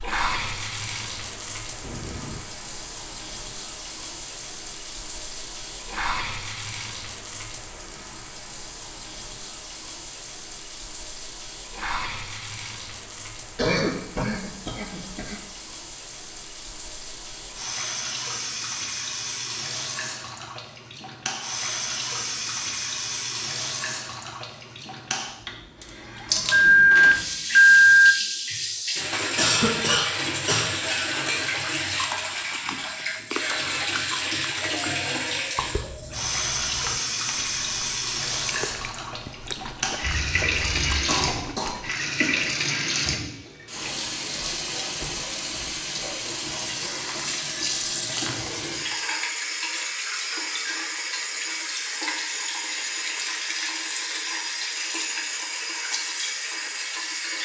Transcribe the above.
(no speech)